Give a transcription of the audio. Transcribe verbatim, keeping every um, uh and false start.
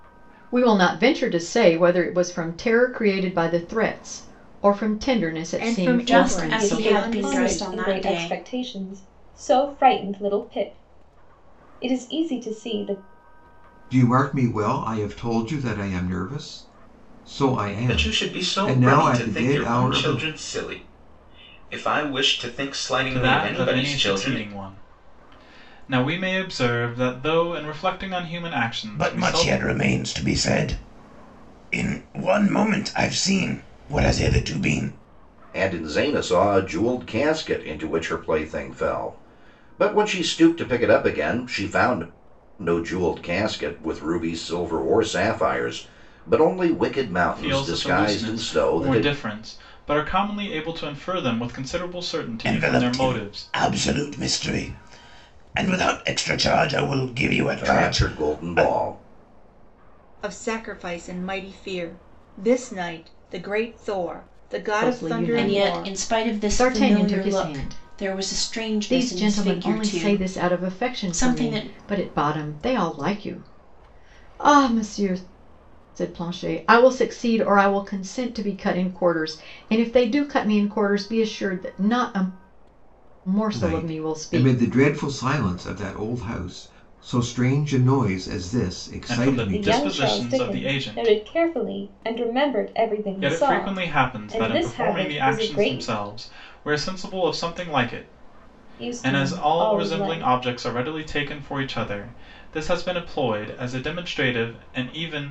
We will not venture to say whether it was from terror created by the threats, or from tenderness at and seeing from just as so he had been dressed on that great day. Expectations, so frightened little Pip. It is easy to see that. Do you mark me well? I have told you that I am nervous. So I am. But you should be so and ready to think your own children silly. If I wish to think slightingly of anybody's children. One. Now we may observe that though in reflecting on human actions... But much yet remains to be said. In one moment I've seen what has hitherto been. And Inzana saw a jeweled casket into which her plaything fell. But when she stooped to pick it up again, she found no jeweled casket with rubies, silver, or sapphires, but only wicked mountains Fields disguised in snow that or had... difference, but are commonly able to infer them with considerable certainty from their motives. Absolute mystery. And without extra charge, I will give you a captured golden ball. Of sacrifice and mighty fear. This night, the great Thor, the god of thunder and yet, war, in spite of this familiar look, hand. There was a strangeness These in his figure, too. These gentlemen only say this out of affection Something for me, that... but at bottom, they all like you. Ah, monsieur, said Planchet, I will succeed, or I will consent to be cut in quarters. And if they do cut me in quarters, be assured that not a morsel Tonight, of me will speak. Amid the dreadful silence of that old house, so strange a noise as this excited and from the me. dispositions of the agent noted carefully and remembered everything Yet he saw. Yet it frequently happens and that in performing the actions themselves, we are sensible of something like it. And as all resembling objects are readily taken for each other, this has been employed as a demonstrative and even